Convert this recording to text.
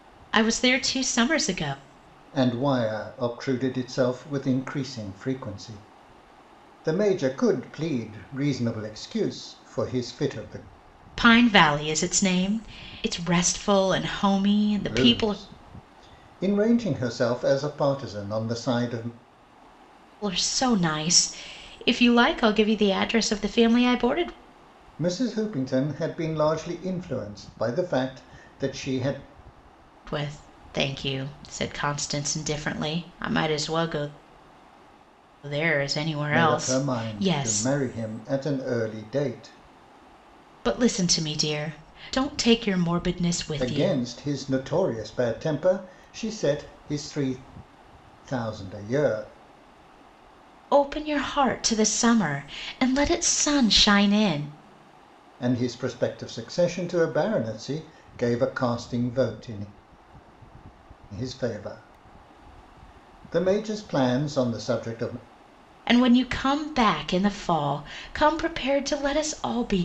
I was there 2 summers ago. And wire obtruded itself with increasing frequency. The Major could plead reasonable excuse for his fit of the... Pine Valley is its name. It's restful and homey, and the people... In ranging herself as a partisan on the side of... are so nice. If you like, I'll give you the address of the family I boarded. Mrs. Hoopington had been largely influenced by the fact that she had... with... Thank you, said Constance indifferently. I might as well go there as anywhere else. Made up her mind to marry him at an early date. But listen to me, dear. Don't take your morbidness with you. Against his notorious bad temper, she set his $3,000 a year. Open your heart to the summer and let its sun shine in. And his prospective succession to a baronetcy gave a casting vote in his favour. The Major's plans on the subject of... And when you come back in the fall, come prepared to let us all be